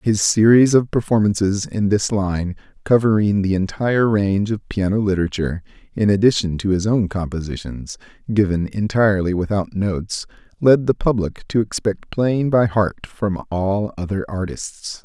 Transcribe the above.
His series of performances in this line, covering the entire range of piano literature, in addition to his own compositions, given entirely without notes, led the public to expect playing by heart from all other artists.